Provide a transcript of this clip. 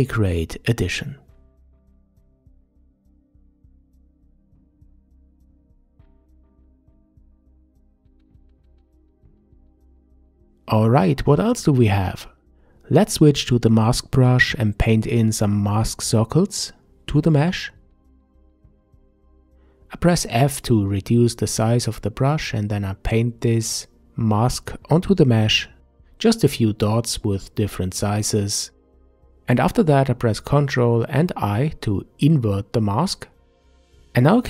Grade Edition. Alright, what else do we have? Let's switch to the mask brush and paint in some mask circles to the mesh. I press F to reduce the size of the brush and then I paint this mask onto the mesh, just a few dots with different sizes. And after that I press Ctrl and I to invert the mask. And now I